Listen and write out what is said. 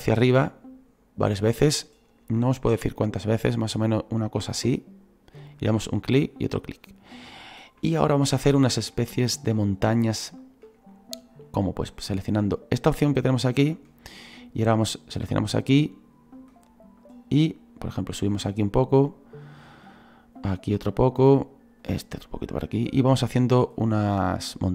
hacia arriba varias veces. No os puedo decir cuántas veces, más o menos una cosa así. Y damos un clic y otro clic. Y ahora vamos a hacer unas especies de montañas, como pues seleccionando esta opción que tenemos aquí. Y ahora seleccionamos aquí. Y, por ejemplo, subimos aquí un poco. Aquí otro poco. Este otro poquito por aquí. Y vamos haciendo unas montañas.